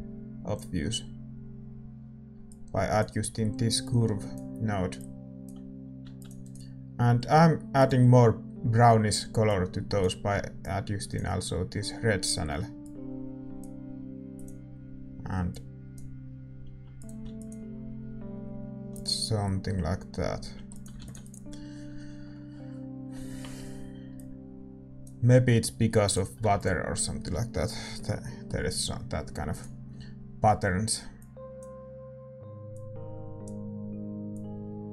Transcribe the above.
of views by adjusting this curve node. And I'm adding more brownish color to those by adjusting also this red channel. And something like that. Maybe it's because of butter or something like that. There is that kind of patterns.